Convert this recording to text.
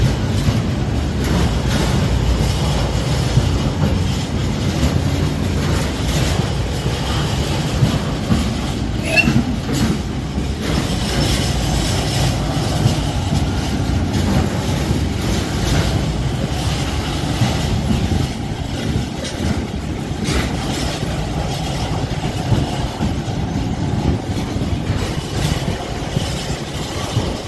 (no speech)